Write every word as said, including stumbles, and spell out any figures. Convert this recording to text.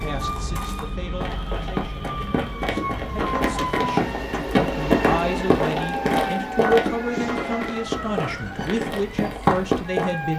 passed since the fatal quotation. Take it sufficient to open the eyes of many, and to recover them from the astonishment with which at first they had been